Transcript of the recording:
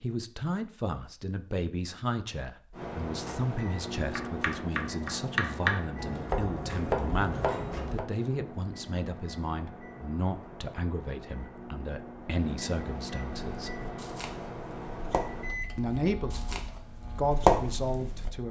He was tied fast in a baby's high chair and was thumping his chest with his wings in such a violent and ill-tempered manner that Davy at once made up his mind not to aggravate him under any circumstances. Unable to do that, God resolved to